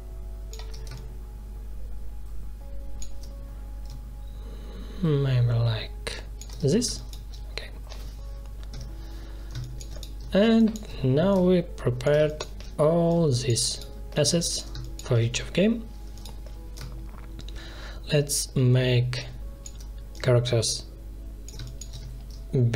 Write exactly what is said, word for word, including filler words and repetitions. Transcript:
maybe like this. Okay, and now we prepared all these assets for each of game. Let's make characters